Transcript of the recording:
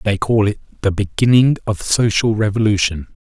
They call it the beginning of social revolution.